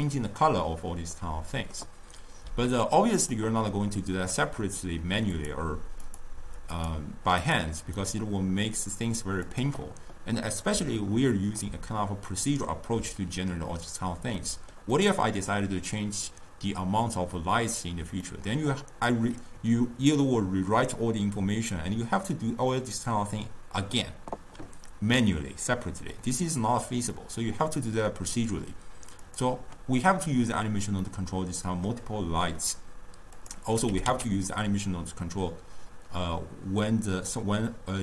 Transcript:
changing the color of all these kind of things. But obviously you're not going to do that separately, manually, or by hand, because it will make things very painful. And especially we are using a kind of a procedural approach to generate all these kind of things. What if I decided to change the amount of lights in the future? Then you will rewrite all the information, and you have to do all this kind of thing again, manually, separately. This is not feasible, so you have to do that procedurally. So we have to use the animation node to control this kind of multiple lights. Also, we have to use the animation node to control when